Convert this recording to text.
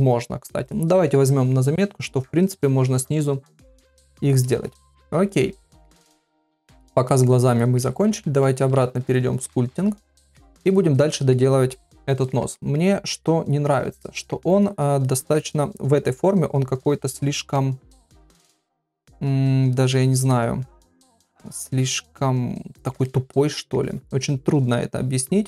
Можно, кстати. Ну, давайте возьмем на заметку, что в принципе можно снизу их сделать. Окей. Пока с глазами мы закончили, давайте обратно перейдем в скульптинг и будем дальше доделывать этот нос. Мне что не нравится, что он достаточно в этой форме, он какой-то слишком, даже я не знаю, слишком такой тупой, что ли. Очень трудно это объяснить.